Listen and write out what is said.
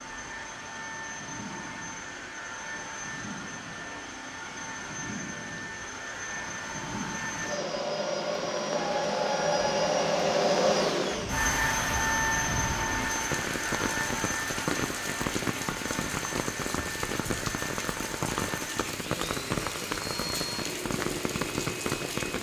(no speech)